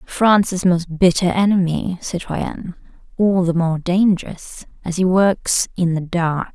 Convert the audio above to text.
France's most bitter enemy, citoyenne, all the more dangerous, as he works in the dark.